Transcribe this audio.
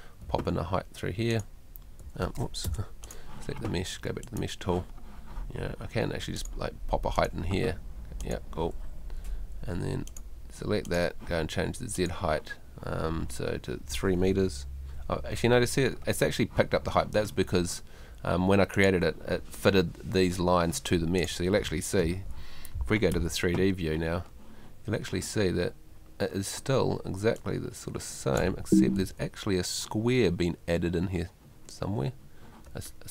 pop in a height through here. Whoops, select the mesh, go back to the mesh tool. Yeah, I can actually just like pop a height in here. Yeah, cool. And then select that, go and change the Z height so to 3 meters. Oh, actually notice here, it's actually picked up the height. That's because when I created it, it fitted these lines to the mesh. So you'll actually see, if we go to the 3D view now, you'll actually see that it is still exactly the sort of same, except there's actually a square being added in here somewhere. A